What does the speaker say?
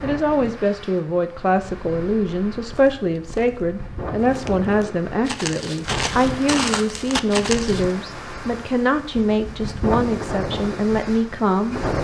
It is always best to avoid classical illusions, especially if sacred, unless one has them accurately. I hear you receive no visitors, but cannot you make just one exception and let me come?